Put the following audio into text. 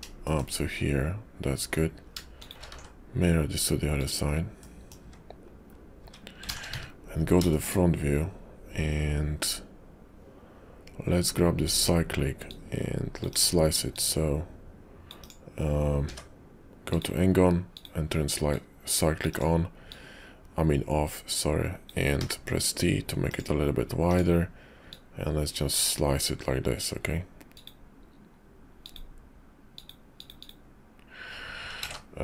up to here. That's good. Mirror this to the other side. And go to the front view, and let's grab this cyclic and let's slice it. So go to N-Gon and turn cyclic on, off, sorry, and press T to make it a little bit wider, and let's just slice it like this, okay?